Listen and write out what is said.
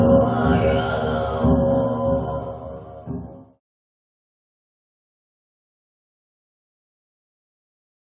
(no speech)